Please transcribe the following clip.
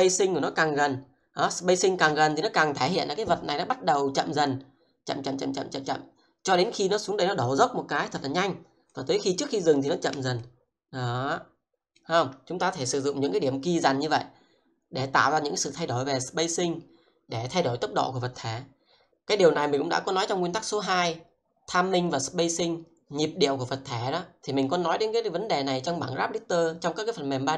spacing của nó càng gần. Đó, spacing càng gần thì nó càng thể hiện là cái vật này nó bắt đầu chậm dần, chậm cho đến khi nó xuống đây nó đổ dốc một cái thật là nhanh, và tới trước khi dừng thì nó chậm dần. Đó. Không? Chúng ta có thể sử dụng những cái điểm key dần như vậy để tạo ra những sự thay đổi về spacing, để thay đổi tốc độ của vật thể. Cái điều này mình cũng đã có nói trong nguyên tắc số 2, timing và spacing, nhịp điệu của vật thể đó, thì mình có nói đến cái vấn đề này trong bảng graph editor trong các cái phần mềm 3D.